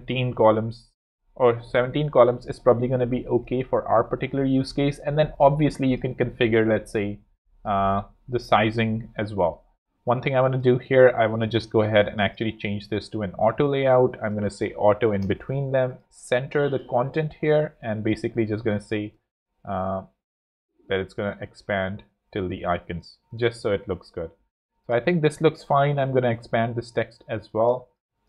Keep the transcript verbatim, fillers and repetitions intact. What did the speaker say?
fifteen columns or seventeen columns is probably going to be okay for our particular use case. And then obviously you can configure, let's say, uh, the sizing as well. One thing I want to do here, I want to just go ahead and actually change this to an auto layout. I'm going to say auto in between them, center the content here, and basically just going to say uh, that it's going to expand till the icons, just so it looks good. So I think this looks fine. I'm going to expand this text as well.